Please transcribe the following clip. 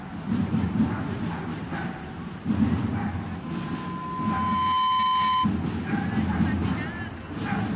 (no speech)